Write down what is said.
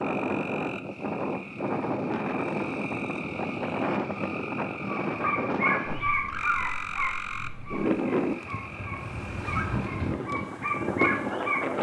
(no speech)